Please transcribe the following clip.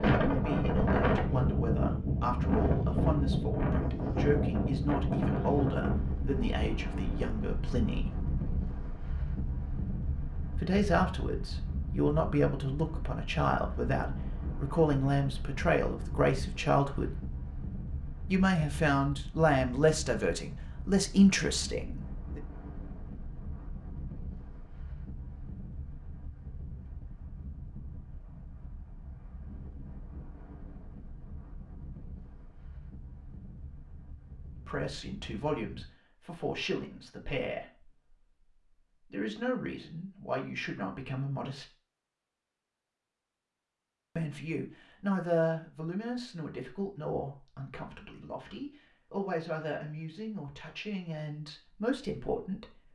Maybe you wonder whether, after all, a fondness for practical joking is not even older than the age of the younger Pliny. For days afterwards, you will not be able to look upon a child without recalling Lamb's portrayal of the grace of childhood. You may have found Lamb less diverting, less interesting. Press in 2 volumes for 4 shillings the pair. There is no reason why you should not become a modest man for you, neither voluminous nor difficult nor uncomfortably lofty, always either amusing or touching, and, most important,